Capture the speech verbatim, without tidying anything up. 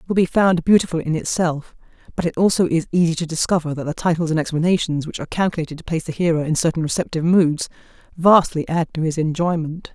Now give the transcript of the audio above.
will be found beautiful in itself, but it also is easy to discover that the titles and explanations, which are calculated to place the hero in certain receptive moods, vastly add to his enjoyment.